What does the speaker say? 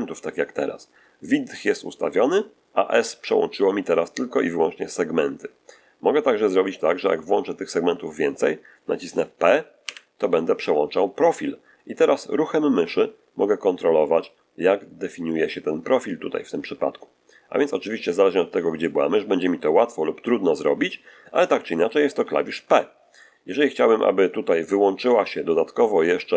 tak jak teraz. Width jest ustawiony, a S przełączyło mi teraz tylko i wyłącznie segmenty. Mogę także zrobić tak, że jak włączę tych segmentów więcej, nacisnę P, to będę przełączał profil. I teraz ruchem myszy mogę kontrolować, jak definiuje się ten profil tutaj w tym przypadku. A więc oczywiście zależnie od tego, gdzie była mysz, będzie mi to łatwo lub trudno zrobić, ale tak czy inaczej jest to klawisz P. Jeżeli chciałbym, aby tutaj wyłączyła się dodatkowo jeszcze